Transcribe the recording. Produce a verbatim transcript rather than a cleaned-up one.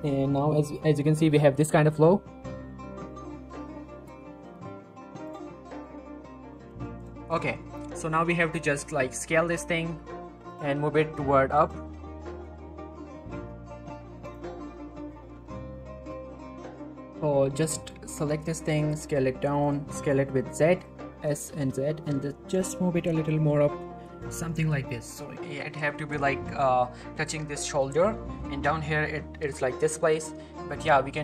And now as, as you can see, we have this kind of flow. Okay, so now we have to just like scale this thing and move it toward up. So just select this thing, scale it down, scale it with Z, S and Z, and just move it a little more up, something like this. So it have to be like uh, touching this shoulder, and down here it, it's like this place. But yeah, we can